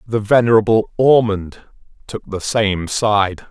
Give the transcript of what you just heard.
The Venerable Ormond took the same side.